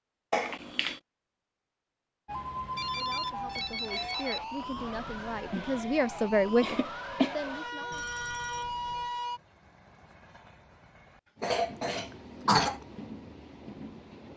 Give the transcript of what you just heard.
Without the help of the Holy Spirit, we can do nothing right because we are so very wicked. Then we can always...